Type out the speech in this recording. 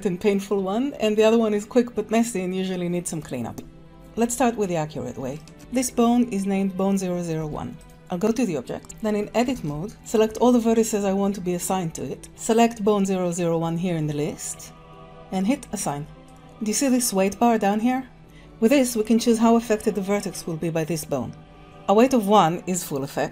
and painful one, and the other one is quick but messy and usually needs some cleanup. Let's start with the accurate way. This bone is named bone 001. I'll go to the object, then in edit mode, select all the vertices I want to be assigned to it, select bone 001 here in the list, and hit assign. Do you see this weight bar down here? With this, we can choose how affected the vertex will be by this bone. A weight of 1 is full effect.